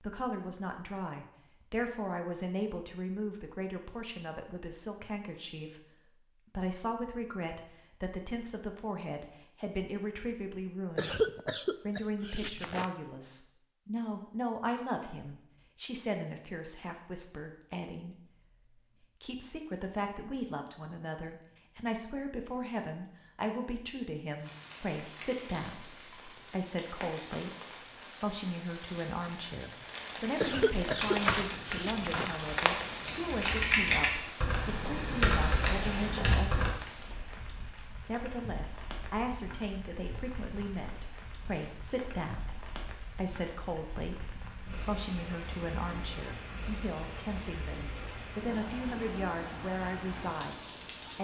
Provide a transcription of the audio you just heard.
The collar was not dry, therefore I was enabled to remove the greater portion of it with a silk handkerchief, but I saw with regret that the tints of the forehead had been irretrievably ruined, rendering the picture valueless. "No, no, I love him," she said in a fierce half whisper, adding, "Keep secret the fact that we loved one another, and I swear before Heaven I will be true to him. Pray sit down," I said coldly, motioning her to an armchair. "Whenever you pay flying visits to London, however, you always look me up, but strangely enough never mention Ethel." Nevertheless, I ascertained that they frequently met. "Pray sit down," I said coldly, motioning her to an armchair. "Hill, Kensington, within a few hundred yards of where I reside,